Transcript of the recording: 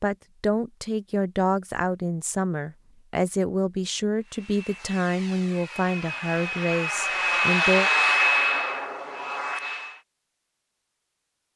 But don't take your dogs out in summer, as it will be sure to be the time when you will find a hard race, and there